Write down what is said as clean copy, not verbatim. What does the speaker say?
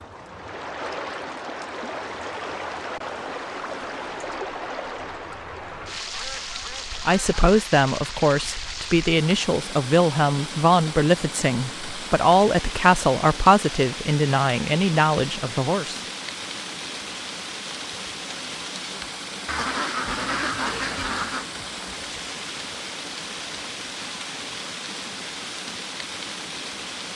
I suppose them, of course, to be the initials of Wilhelm von Berlifitzing, but all at the castle are positive in denying any knowledge of the horse.